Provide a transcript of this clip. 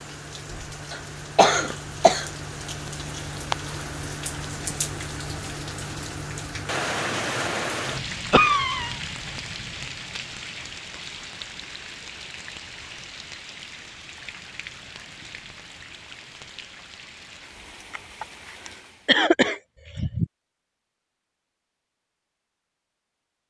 (no speech)